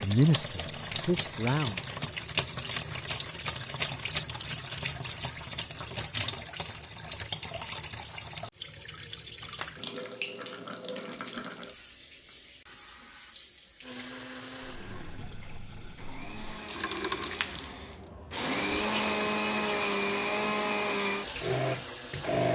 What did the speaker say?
minister this ground.